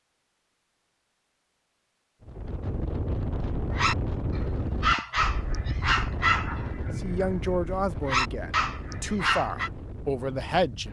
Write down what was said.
See young George Osborne again. Too far. Over the hedge.